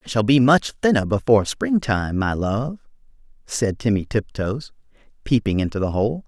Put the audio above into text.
shall be much thinner before springtime, my love," said Timmy Tiptoes, peeping into the hole.